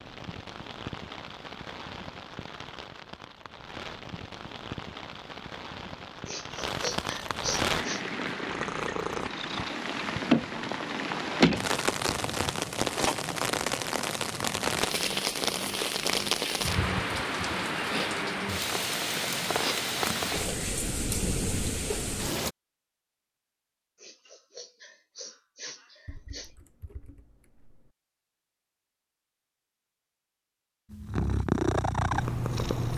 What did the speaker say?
(no speech)